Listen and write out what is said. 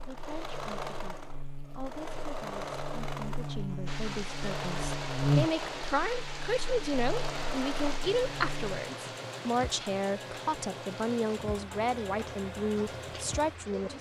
The French architect always provides an antechamber for this purpose. They make prime coachman, you know, and we can eat it afterwards. March Hare caught up the bunny uncle's red, white, and blue striped limited